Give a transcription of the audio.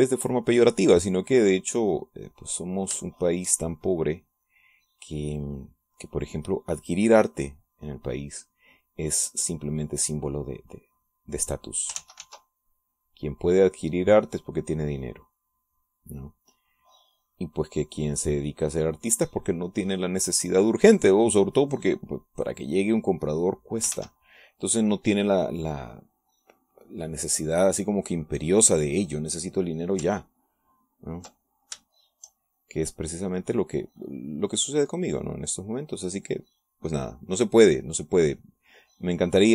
de forma peyorativa, sino que de hecho pues somos un país tan pobre que por ejemplo adquirir arte en el país es simplemente símbolo de estatus. Quien puede adquirir arte es porque tiene dinero, ¿no? Y pues que quien se dedica a ser artista es porque no tiene la necesidad urgente, o sobre todo porque pues, para que llegue un comprador cuesta. Entonces no tiene la necesidad así como que imperiosa de ello, necesito el dinero ya, ¿no? Que es precisamente lo que sucede conmigo, ¿no? En estos momentos. Así que, pues nada, no se puede. Me encantaría